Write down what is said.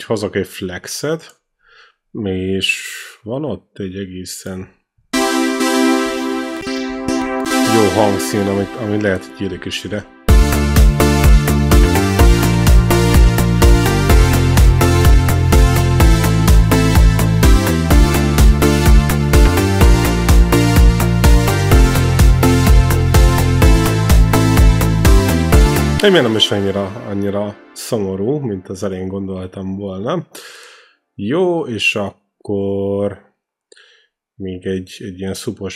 hozok egy flexet, és van ott egy egészen jó hangszín, ami lehet, hogy írjuk is ide. Miért nem is annyira szomorú, mint az elején gondoltam volna. Jó, és akkor még egy ilyen szupos